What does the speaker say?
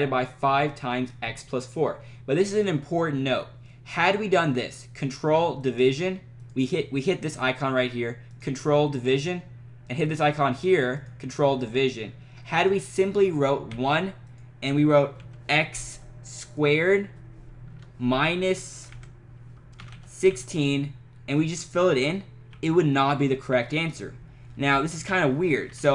by 5 times x plus 4. But this is an important note. Had we done this, control division, we hit this icon right here, control division, and hit this icon here, control division. Had we simply wrote 1 and we wrote x squared minus 16 and we just fill it in, it would not be the correct answer. Now this is kind of weird. So